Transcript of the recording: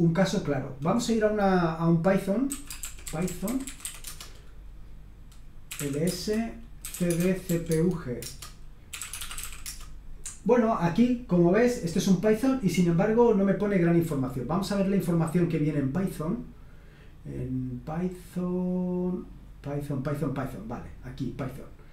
un caso claro. Vamos a ir a un Python ls cd cpug. Bueno, aquí, como ves, esto es un Python y sin embargo no me pone gran información. Vamos a ver la información que viene en Python. Python, vale, aquí Python.